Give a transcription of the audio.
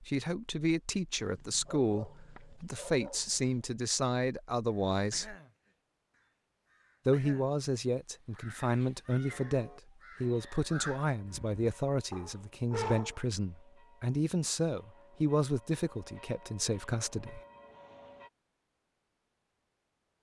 She'd hoped to be a teacher at the school, but the fates seemed to decide otherwise. Though he was, as yet, in confinement only for debt, he was put into irons by the authorities of the King's Bench prison, and even so, he was with difficulty kept in safe custody.